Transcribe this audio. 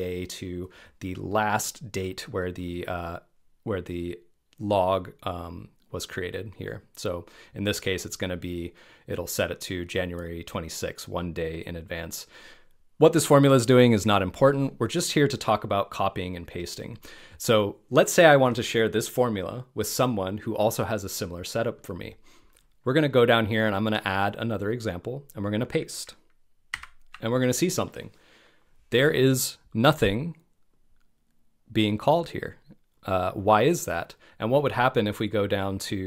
to the last date where the log was created here. So in this case, it's going to be, it'll set it to January 26, 1 day in advance. What this formula is doing is not important. We're just here to talk about copying and pasting. So let's say I wanted to share this formula with someone who also has a similar setup for me. We're going to go down here and I'm going to add another example and we're going to paste. And we're going to see something. There is nothing being called here. Why is that? And what would happen if we go down to